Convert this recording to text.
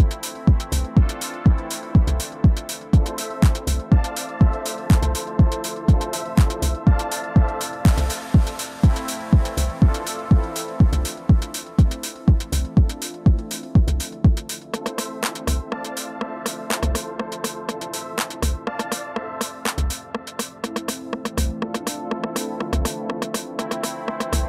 (no speech)